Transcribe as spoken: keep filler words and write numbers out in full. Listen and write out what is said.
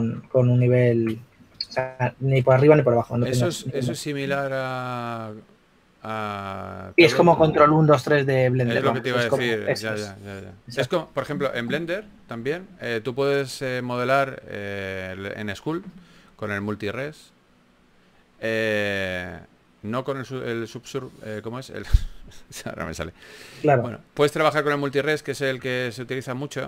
con un nivel, o sea, ni por arriba ni por abajo. No eso, es, eso es similar a... a y es como Control uno, dos, tres de Blender. Es lo que te iba a decir. Como, ya, ya, ya, ya. Es como, por ejemplo, en Blender también, eh, tú puedes eh, modelar eh, en Skull con el multires. Eh, no con el, el subsur... Eh, ¿Cómo es? El, ahora me sale. Claro. Bueno, puedes trabajar con el multires, que es el que se utiliza mucho.